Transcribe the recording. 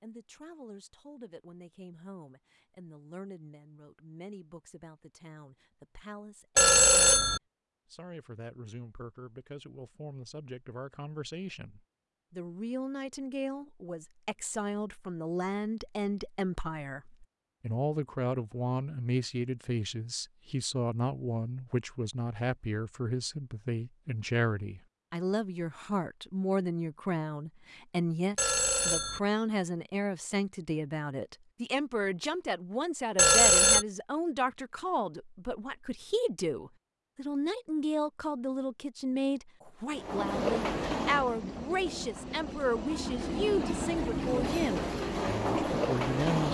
and the travelers told of it when they came home, and the learned men wrote many books about the town, the palace, and... Sorry for that, resumed Perker, because it will form the subject of our conversation. The real Nightingale was exiled from the land and empire. In all the crowd of wan, emaciated faces, he saw not one which was not happier for his sympathy and charity. I love your heart more than your crown, and yet the crown has an air of sanctity about it. The emperor jumped at once out of bed and had his own doctor called, but what could he do? Little Nightingale, called the little kitchen maid, quite loudly, our gracious emperor wishes you to sing before him. For